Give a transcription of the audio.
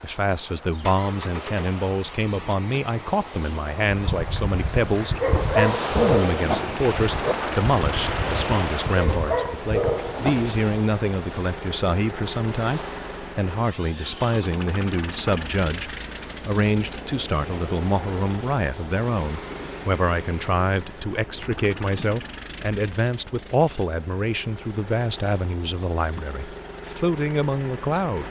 As fast as the bombs and cannonballs came upon me, I caught them in my hands like so many pebbles, and throwing them against the fortress, demolished the strongest ramparts of the place. These, hearing nothing of the Collector Sahib for some time, and heartily despising the Hindu sub-judge, arranged to start a little Moharram riot of their own, wherever I contrived to extricate myself, and advanced with awful admiration through the vast avenues of the library. "Floating among the clouds,"